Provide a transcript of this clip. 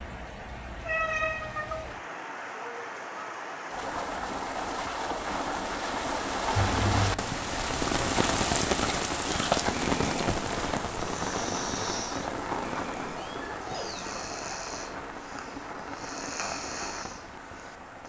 (no speech)